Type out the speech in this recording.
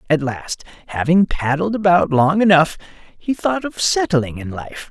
At last, having paddled about long enough, he thought of settling in life.